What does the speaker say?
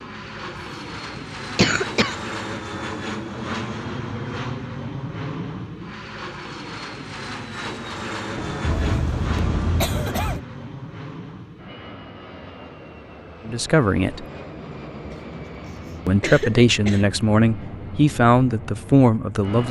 Discovering it. With trepidation the next morning, he found that the form of the lovely